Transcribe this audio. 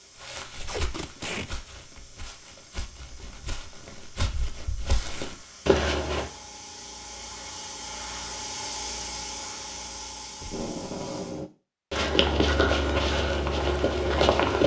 (no speech)